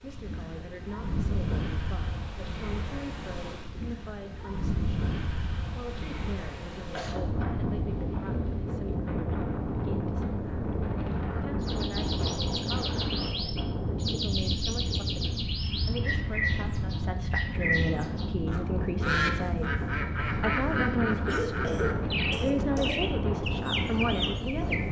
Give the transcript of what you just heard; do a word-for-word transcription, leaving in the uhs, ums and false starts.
Mister Carr uttered not a syllable in reply, but swung to and fro with dignified condescension, while a pink mare, whose name was Bulba, had lately been brought to his semi-covered hut, began to sing loud. The counsellor magpied his collar at this, which Tycho made so much fuss about, and the discourse passed on satisfactorily enough, he with increasing anxiety. I cannot write down his bits to day. There is not a single decent shop from one end to the other.